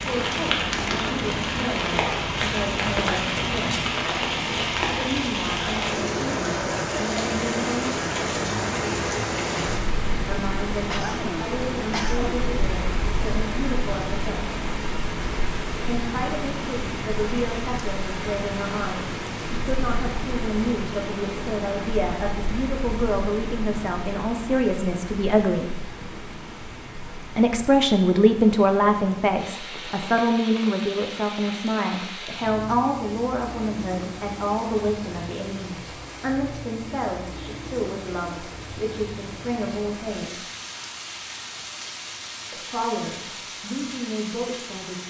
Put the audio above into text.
最后还是需要这个密码In spite of his case, the revered Hector was dead in her arms. He could not have proven news but the absurd idea of this beautiful girl believing herself in all seriousness to be ugly. An expression would leap into her laughing face. A subtle meaning revealed itself in her smile. It held all the lure of womanhood and all the wisdom of the ages. Unmixed themselves, she still was love, which is the spring of all things. Followers, these who made boast by this